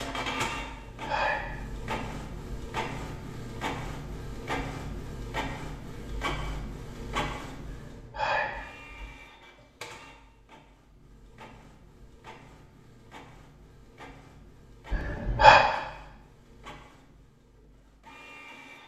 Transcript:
(no speech)